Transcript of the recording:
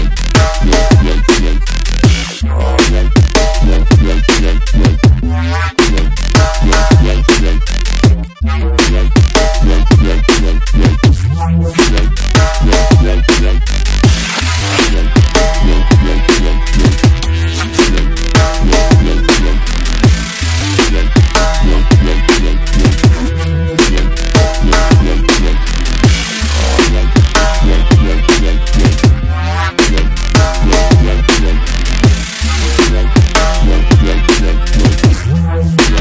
(no speech)